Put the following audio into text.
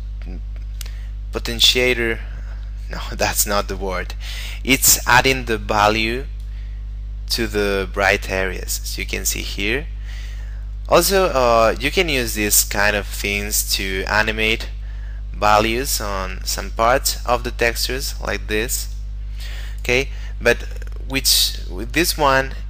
potentiator, no, that's not the word. It's adding the value to the bright areas, as you can see here. Also, you can use these kind of things to animate values on some parts of the textures like this. Okay, but with this one